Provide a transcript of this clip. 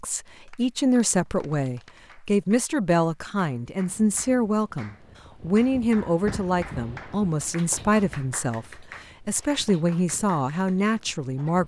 cooks, each in their separate way, gave Mr. Bell a kind and sincere welcome, winning him over to like them almost in spite of himself, especially when he saw how naturally Margaret